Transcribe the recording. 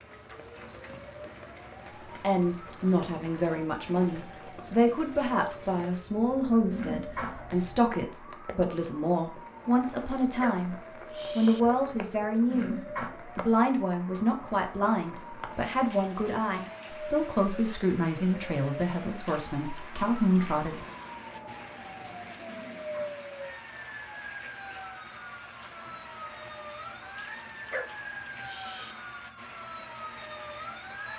And, not having very much money, they could perhaps buy a small homestead and stock it, but little more. Once upon a time, when the world was very new, the blind worm was not quite blind, but had one good eye. Still closely scrutinizing the trail of the Headless Horseman, Calhoun trotted.